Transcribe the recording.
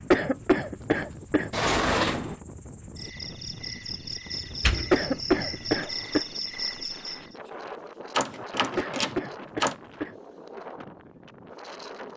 (no speech)